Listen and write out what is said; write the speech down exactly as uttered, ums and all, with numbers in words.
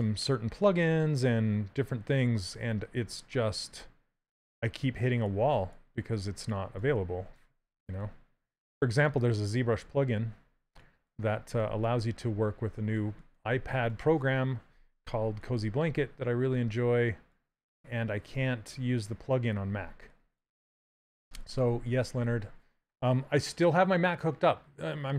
some certain plugins and different things, and it's just, I keep hitting a wall because it's not available, you know. For example, there's a ZBrush plugin that uh, allows you to work with a new iPad program called Cozy Blanket that I really enjoy, and I can't use the plugin on Mac. So yes, Leonard, um, I still have my Mac hooked up. Um, I'm